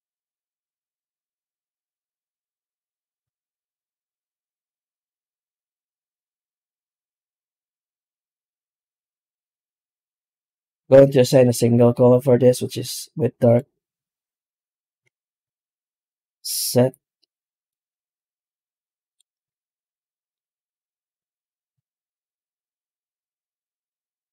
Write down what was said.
Going to assign a single color for this, which is with dark. Set.